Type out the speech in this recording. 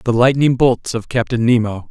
The lightning bolts of Captain Nemo.